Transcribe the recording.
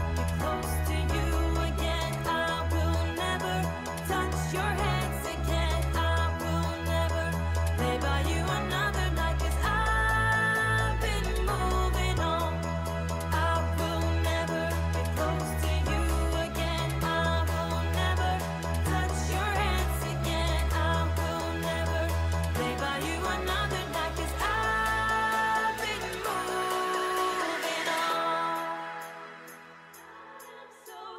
(no speech)